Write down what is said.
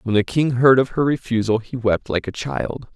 When the king heard of her refusal, he wept like a child.